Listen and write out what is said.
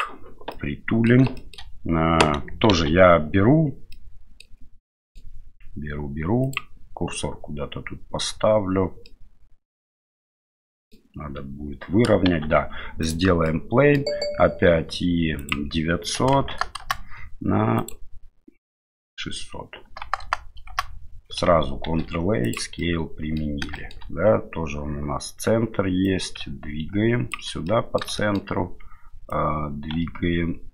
Притулин. Тоже я беру. Курсор куда-то тут поставлю. Надо будет выровнять. Да, сделаем plane. Опять и 900 на 600. Сразу Ctrl-A, Scale применили. Да, тоже он у нас центр есть. Двигаем сюда по центру. Двигаем